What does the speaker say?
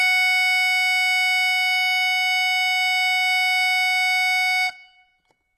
(no speech)